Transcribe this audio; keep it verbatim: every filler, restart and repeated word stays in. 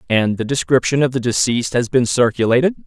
And the description of the deceased has been circulated?